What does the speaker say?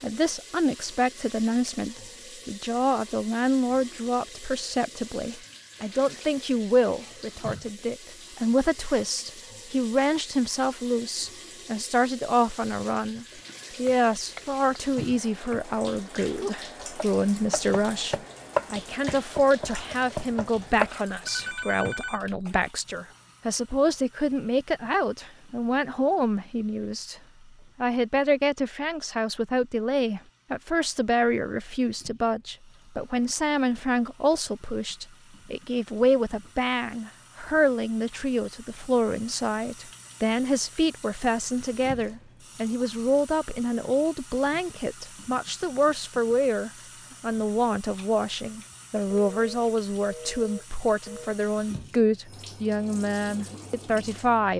At this unexpected announcement, the jaw of the landlord dropped perceptibly. "I don't think you will," retorted Dick, and with a twist, he wrenched himself loose and started off on a run. "Yes, far too easy for our good," groaned Mr. Rush. "I can't afford to have him go back on us," growled Arnold Baxter. "I suppose they couldn't make it out and went home," he mused. "I had better get to Frank's house without delay." At first the barrier refused to budge, but when Sam and Frank also pushed, it gave way with a bang, hurling the trio to the floor inside. Then his feet were fastened together, and he was rolled up in an old blanket, much the worse for wear, and the want of washing. "The Rovers always were too important for their own good, young man." 35